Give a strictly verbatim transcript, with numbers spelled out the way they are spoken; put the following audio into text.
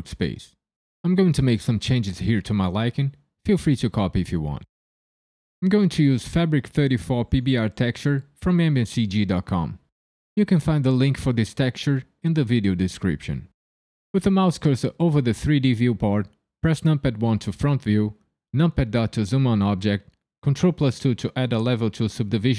space. I'm going to make some changes here to my liking. Feel free to copy if you want. I'm going to use Fabric thirty-four P B R texture from ambient C G dot com. You can find the link for this texture in the video description. With the mouse cursor over the three D viewport, press numpad one to front view, numpad dot to zoom on object, control plus two to add a level to subdivision